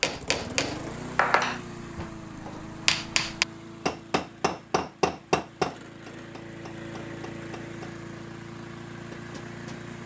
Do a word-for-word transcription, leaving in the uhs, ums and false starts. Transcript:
(no speech)